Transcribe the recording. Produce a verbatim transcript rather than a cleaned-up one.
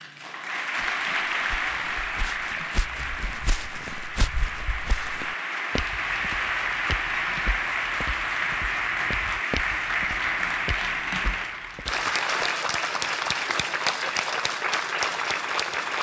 (no speech)